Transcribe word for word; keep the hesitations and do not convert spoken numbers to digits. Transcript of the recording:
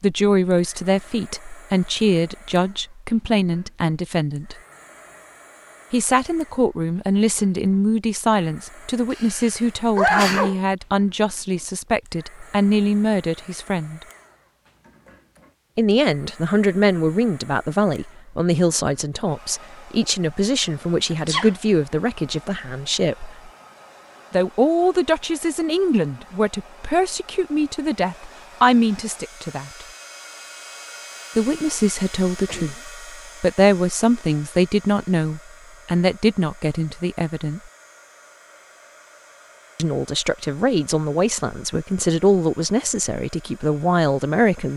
The jury rose to their feet and cheered judge, complainant, and defendant. He sat in the courtroom and listened in moody silence to the witnesses who told how he had unjustly suspected and nearly murdered his friend. In the end, the hundred men were ringed about the valley, on the hillsides and tops, each in a position from which he had a good view of the wreckage of the Han ship. Though all the duchesses in England were to persecute me to the death, I mean to stick to that. The witnesses had told the truth, but there were some things they did not know, and that did not get into the evidence. Destructive raids on the wastelands were considered all that was necessary to keep the wild Americans